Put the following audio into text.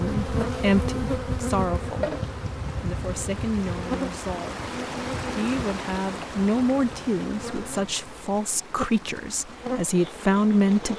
empty, sorrowful, and the forsaken gnome resolved he would have no more dealings with such false creatures as he had found men to